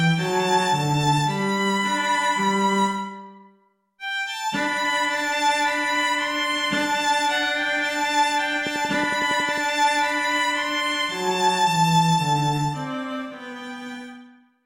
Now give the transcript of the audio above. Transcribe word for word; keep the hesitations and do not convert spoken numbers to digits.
(no speech)